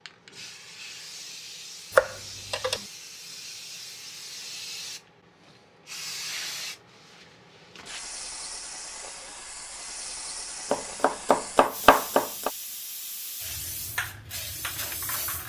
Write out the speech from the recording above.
(no speech)